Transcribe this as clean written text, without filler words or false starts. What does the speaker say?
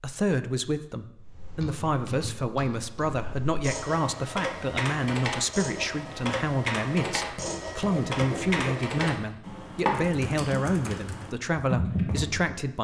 A third was with them, and the 5 of us, for Weymouth's brother had not yet grasped the fact that a man and not a spirit shrieked and howled in their midst, clung to the infuriated madman, yet barely held our own with him. The traveller is attracted by